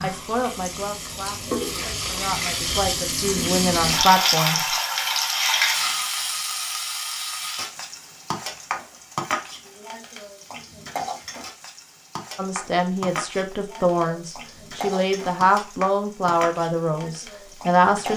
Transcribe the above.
I spoiled my glove classic. I forgot my flight of 2 women on the platform. On the stem he had stripped of thorns. She laid the half-blown flower by the rose, and asked her